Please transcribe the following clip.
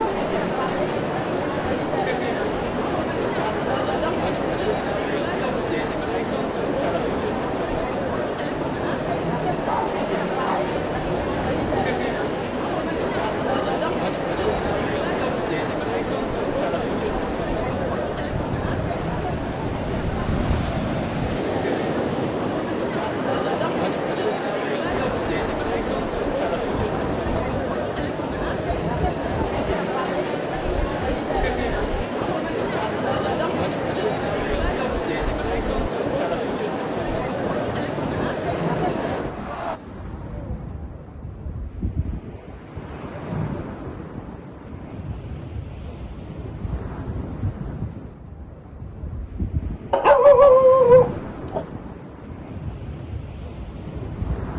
(no speech)